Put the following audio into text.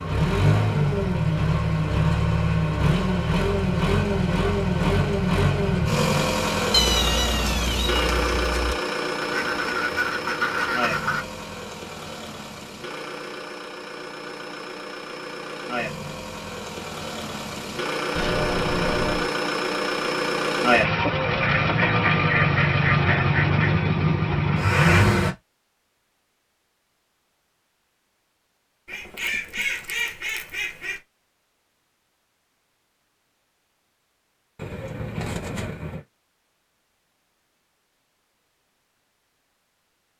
(no speech)